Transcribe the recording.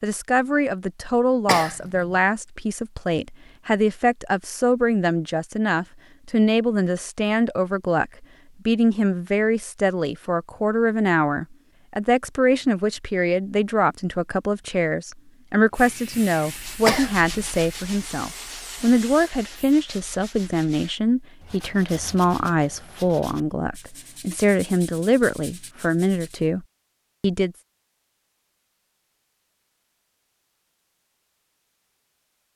The discovery of the total loss of their last piece of plate had the effect of sobering them just enough to enable them to stand over Gluck, beating him very steadily for a quarter of an hour, at the expiration of which period they dropped into a couple of chairs, and requested to know what he had to say for himself. When the dwarf had finished his self-examination, he turned his small eyes full on Gluck, and stared at him deliberately for a minute or two. He did